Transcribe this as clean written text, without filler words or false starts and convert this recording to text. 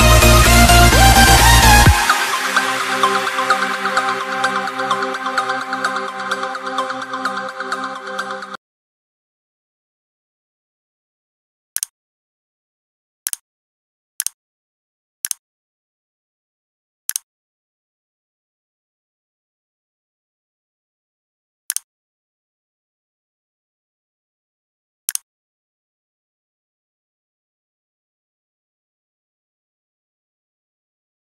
(no speech)